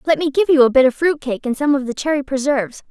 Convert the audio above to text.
Let me give you a bit of fruitcake and some of the cherry preserves.